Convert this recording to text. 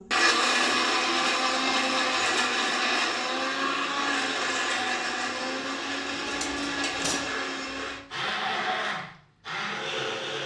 (no speech)